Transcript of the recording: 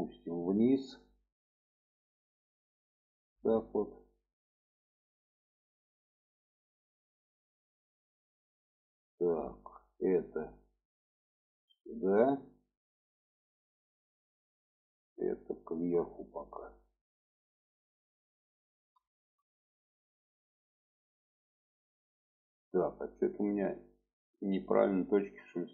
опустим вниз. Так вот. Так, это сюда. Это кверху пока. Так, а что-то у меня неправильные точки, что ли?